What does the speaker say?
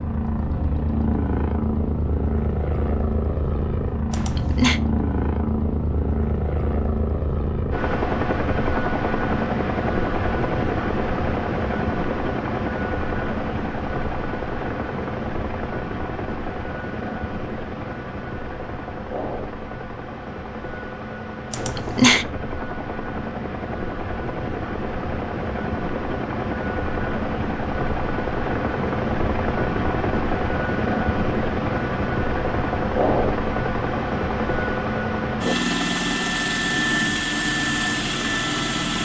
(no speech)